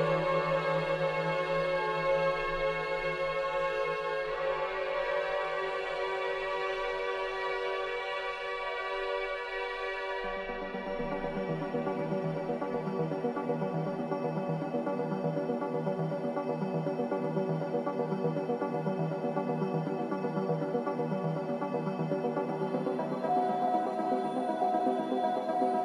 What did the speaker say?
(no speech)